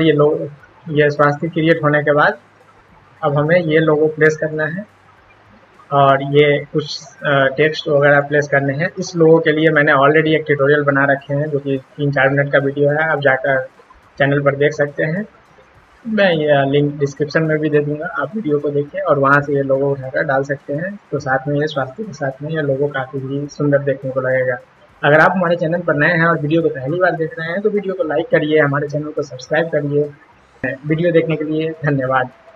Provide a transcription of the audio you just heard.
ये स्वास्तिक क्रिएट होने के बाद अब हमें ये लोगो प्लेस करना है और ये कुछ टेक्स्ट वगैरह प्लेस करने हैं। इस लोगों के लिए मैंने ऑलरेडी एक ट्यूटोरियल बना रखे हैं जो कि 3-4 मिनट का वीडियो है, आप जाकर चैनल पर देख सकते हैं। मैं ये लिंक डिस्क्रिप्शन में भी दे दूंगा, आप वीडियो को देखिए और वहाँ से ये लोगो उठाकर डाल सकते हैं। तो साथ में ये स्वास्तिक के साथ में ये लोगो काफ़ी ही सुंदर देखने को लगेगा। अगर आप हमारे चैनल पर नए हैं और वीडियो को पहली बार देख रहे हैं तो वीडियो को लाइक करिए, हमारे चैनल को सब्सक्राइब करिए। वीडियो देखने के लिए धन्यवाद।